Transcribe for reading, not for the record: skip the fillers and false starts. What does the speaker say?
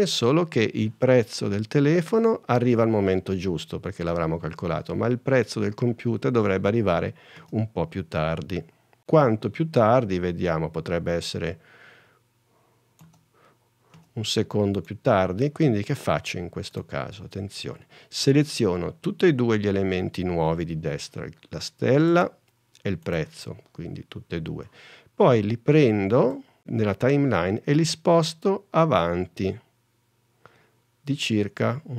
solo che il prezzo del telefono arriva al momento giusto perché l'avremo calcolato, ma il prezzo del computer dovrebbe arrivare un po' più tardi. Quanto più tardi, vediamo, potrebbe essere un secondo più tardi. Quindi che faccio in questo caso? Attenzione, seleziono tutti e due gli elementi nuovi di destra, la stella e il prezzo, quindi tutte e due. Poi li prendo nella timeline e li sposto avanti di circa